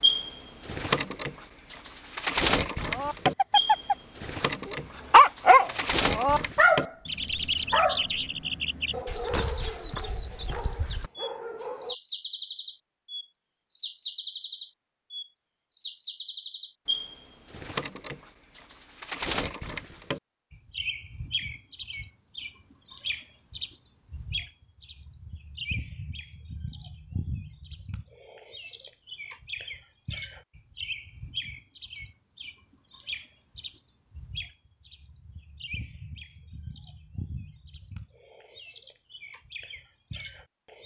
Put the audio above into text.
(no speech)